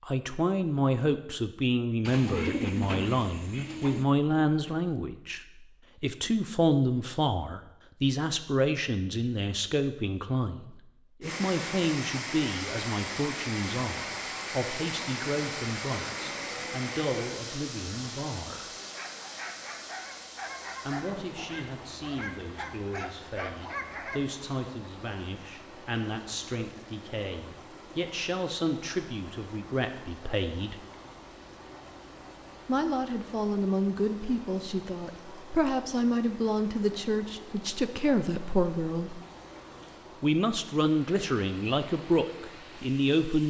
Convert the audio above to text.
I twine my hopes of being remembered in my line with my land's language. If too fond and far these aspirations in their scope incline, if my fame should be, as my fortunes are, of hasty growth and blight, and dull oblivion bar. And what if she had seen those glories fade, those titles vanish, and that strength decay? Yet shall some tribute of regret be paid. My lot had fallen among good people, she thought. Perhaps I might have belonged to the church which took care of that poor girl. We must run glittering like a brook in the open